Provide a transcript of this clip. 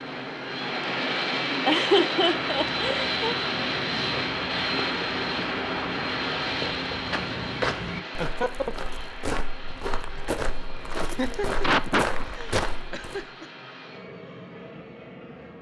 (no speech)